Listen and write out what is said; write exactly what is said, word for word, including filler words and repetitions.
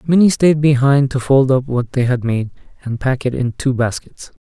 Minnie stayed behind to fold up what they had made and pack it in two baskets.